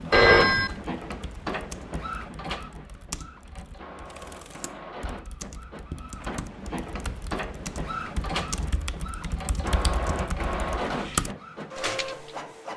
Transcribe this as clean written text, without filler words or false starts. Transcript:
(no speech)